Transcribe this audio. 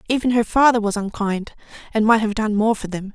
Even her father was unkind, and might have done more for them.